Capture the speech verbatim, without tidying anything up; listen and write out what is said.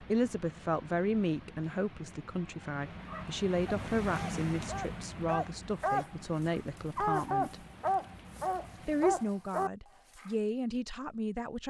Elizabeth felt very meek and hopelessly countrified as she laid off her wraps in Miss Tripp's rather stuffy but ornate little apartment. "There is no God, yea, and he taught me that which